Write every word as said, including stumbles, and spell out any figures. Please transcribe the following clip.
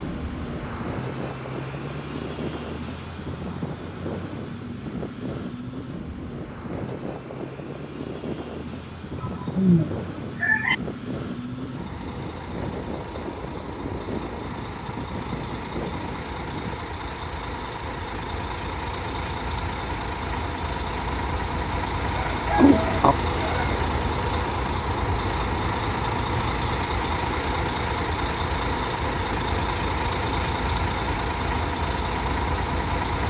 Mm.